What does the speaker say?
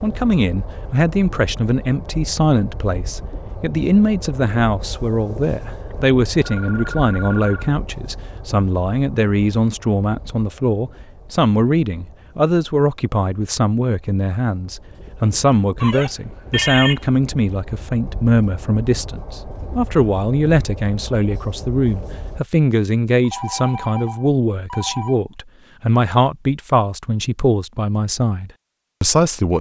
On coming in, I had the impression of an empty, silent place, yet the inmates of the house were all there. They were sitting and reclining on low couches, some lying at their ease on straw mats on the floor, some were reading, others were occupied with some work in their hands, and some were conversing, the sound coming to me like a faint murmur from a distance. After a while, Yoletta came slowly across the room, her fingers engaged with some kind of woolwork as she walked, and my heart beat fast when she paused by my side. Precisely what